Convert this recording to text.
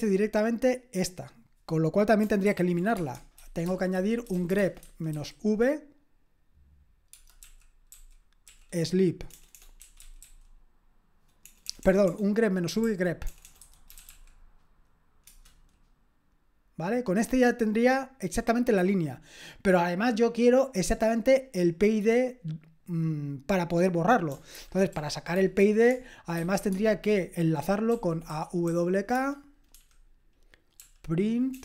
directamente esta, con lo cual también tendría que eliminarla. Tengo que añadir un grep -v sleep. Perdón, un grep -v grep. ¿Vale? Con este ya tendría exactamente la línea. Pero además yo quiero exactamente el PID para poder borrarlo. Entonces, para sacar el PID, además tendría que enlazarlo con AWK print